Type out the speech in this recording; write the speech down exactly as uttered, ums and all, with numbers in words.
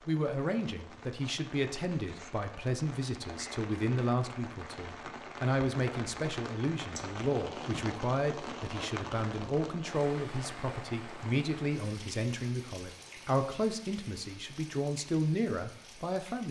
We were arranging that he should be attended by pleasant visitors till within the last week or two, and I was making special allusion to the law which required that he should abandon all control of his property immediately on his entering the college. Our close intimacy should be drawn still nearer by a family